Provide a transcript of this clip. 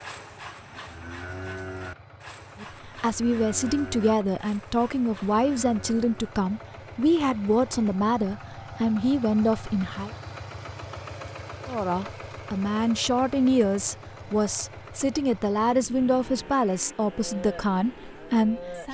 As we were sitting together and talking of wives and children to come, we had words on the matter, and he went off in high. Thora, a man short in years, was sitting at the lattice window of his palace opposite the Khan, and